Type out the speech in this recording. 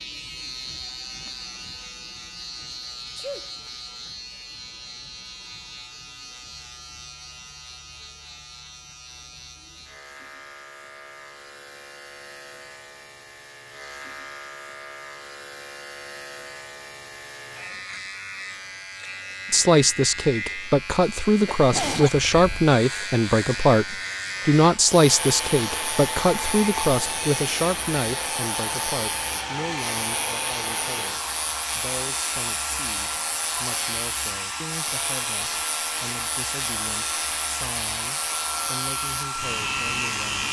Slice this cake, but cut through the crust with a sharp knife and break apart. Do not slice this cake, but cut through the crust with a sharp knife and break apart. No lines are highly colored. Those from its sea, much more so. Feelings the hardness and the disobedience, sawing, and making him pay for a new one.